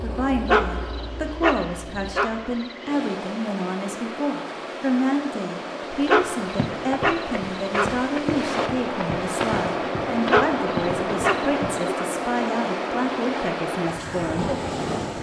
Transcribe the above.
But by and by, the quarrel was patched up and everything went on as before. From that day, Peter saved up every penny that his daughter knew she paid him in the slide, and bribed the boys of his acquaintances to spy out a black woodpecker's nest for him.